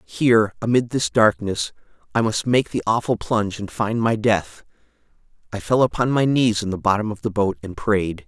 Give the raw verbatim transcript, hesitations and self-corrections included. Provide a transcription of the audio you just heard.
Here, amid this darkness, I must make the awful plunge and find my death. I fell upon my knees in the bottom of the boat and prayed.